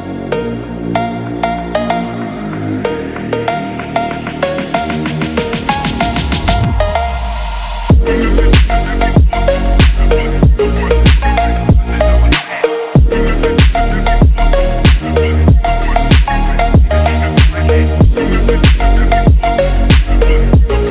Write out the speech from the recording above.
(no speech)